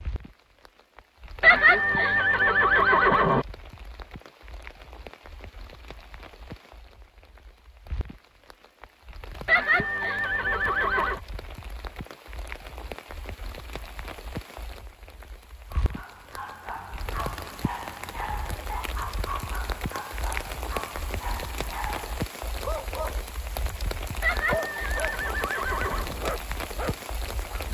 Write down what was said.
(no speech)